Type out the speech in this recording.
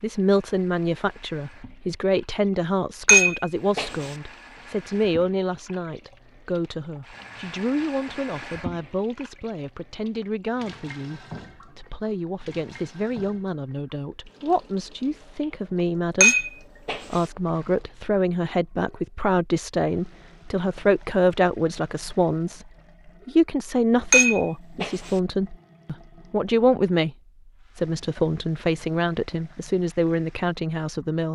This Milton manufacturer, his great tender heart scorned as it was scorned, said to me only last night, "Go to her. She drew you onto an offer by a bold display of pretended regard for you, to play you off against this very young man, I've no doubt." "What must you think of me, madam?" asked Margaret, throwing her head back with proud disdain, till her throat curved outwards like a swan's. "You can say nothing more, Mrs. Thornton." "What do you want with me?" said Mr. Thornton, facing round at him, as soon as they were in the counting-house of the mill.